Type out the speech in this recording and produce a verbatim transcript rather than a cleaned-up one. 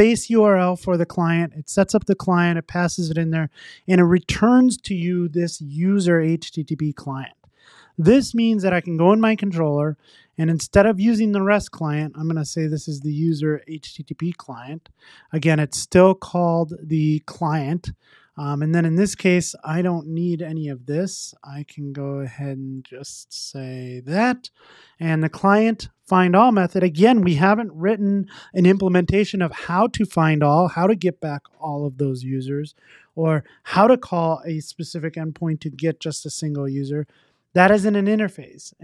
base U R L for the client. It sets up the client, it passes it in there, and it returns to you this user H T T P client. This means that I can go in my controller, and instead of using the REST client, I'm going to say this is the user H T T P client. Again, it's still called the client. Um, and then in this case, I don't need any of this. I can go ahead and just say that. And the client find all method, again, we haven't written an implementation of how to find all, how to get back all of those users, or how to call a specific endpoint to get just a single user. That isn't an interface.